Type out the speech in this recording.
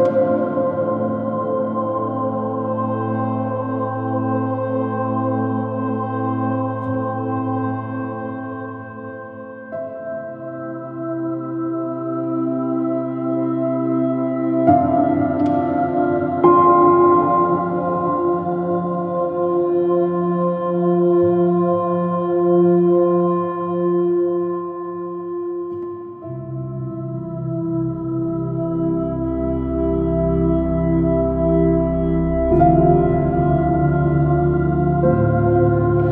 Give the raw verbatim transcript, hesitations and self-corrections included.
(no speech)